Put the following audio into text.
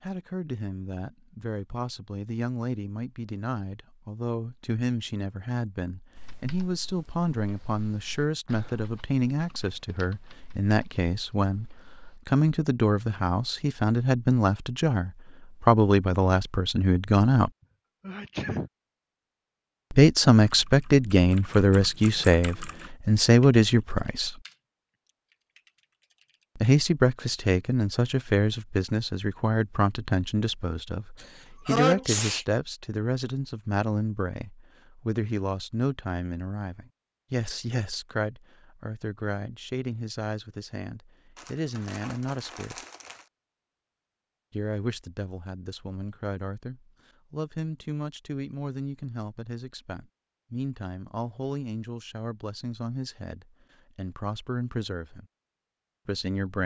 had occurred to him that, very possibly, the young lady might be denied, although to him she never had been, and he was still pondering upon the surest method of obtaining access to her in that case, when, coming to the door of the house, he found it had been left ajar, probably by the last person who had gone out. State some expected gain for the risk you save, and say what is your price. A hasty breakfast taken, and such affairs of business as required prompt attention disposed of, he directed his steps to the residence of Madeline Bray, whither he lost no time in arriving. Yes, yes, cried Arthur Gride, shading his eyes with his hand. It is a man, and not a spirit. Dear, I wish the devil had this woman, cried Arthur. Love him too much to eat more than you can help at his expense. Meantime, all holy angels shower blessings on his head, and prosper and preserve him. In your brain.